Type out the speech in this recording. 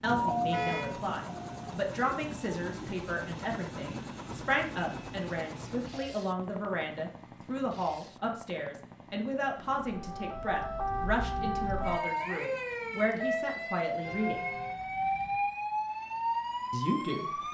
Elsie made no reply, but dropping scissors, paper, and everything, sprang up and ran swiftly along the veranda, through the hall, upstairs, and without pausing to take breath, rushed into her father's room, where he sat quietly reading. You do.